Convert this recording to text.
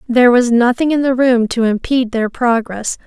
There was nothing in the room to impede their progress,